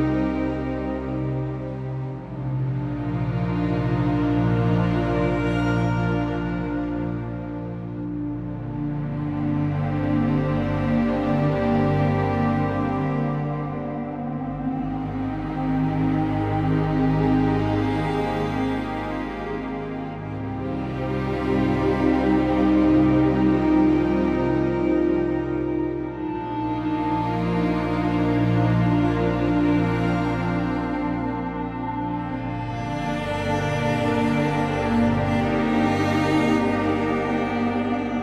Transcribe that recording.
(no speech)